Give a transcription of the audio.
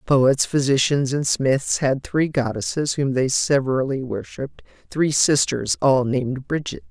Poets, physicians, and smiths had 3 goddesses whom they severally worshipped, 3 sisters, all named Bridget.